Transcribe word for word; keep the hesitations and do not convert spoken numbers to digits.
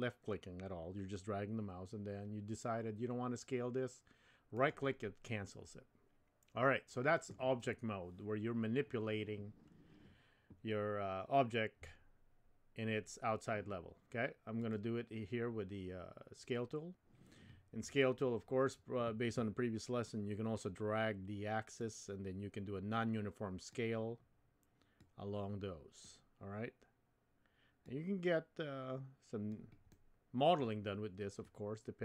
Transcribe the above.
left clicking at all. You're just dragging the mouse, and then you decided you don't want to scale this, right click it, cancels it. All right, so that's object mode, where you're manipulating your uh, object in its outside level. Okay, I'm going to do it here with the uh, scale tool. In scale tool, of course, uh, based on the previous lesson, you can also drag the axis, and then you can do a non-uniform scale along those. All right, and you can get uh, some modeling done with this, of course, depending